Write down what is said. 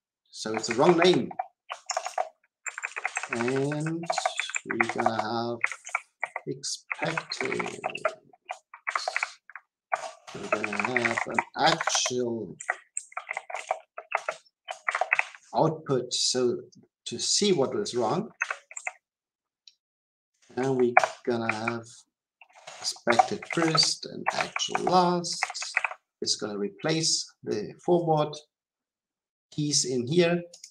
So it's the wrong name. And we're going to have expected. We're going to have an actual output, so to see what was wrong. And we're going to have expected first and actual last. It's going to replace the forward keys in here.